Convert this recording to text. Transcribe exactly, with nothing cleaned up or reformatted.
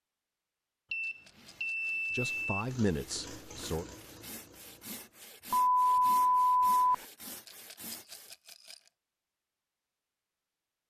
Just five minutes. Sort.